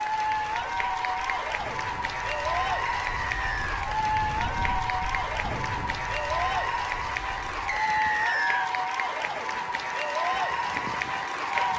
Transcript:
(no speech)